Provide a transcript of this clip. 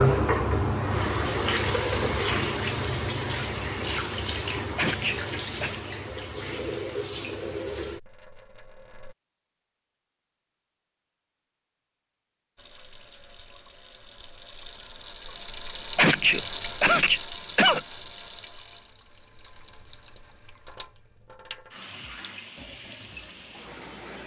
(no speech)